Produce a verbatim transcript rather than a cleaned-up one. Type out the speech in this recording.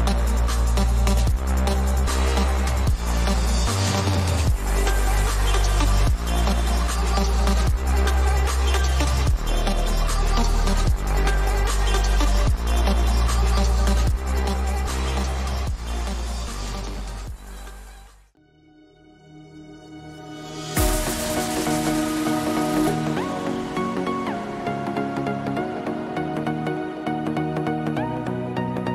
(no speech)